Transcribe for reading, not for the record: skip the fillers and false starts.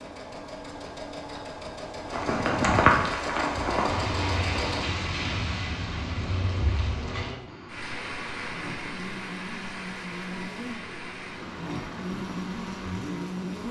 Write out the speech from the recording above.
(no speech)